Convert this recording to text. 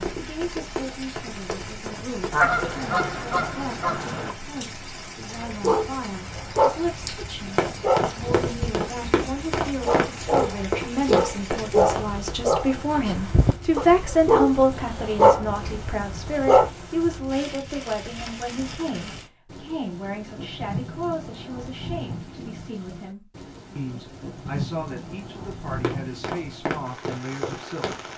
Just before him. To vex and humble Catherine's naughty, proud spirit, he was late at the wedding, and when he came wearing such shabby clothes that she was ashamed to be seen with him. I saw that each of the party had his face swathed in layers of silk,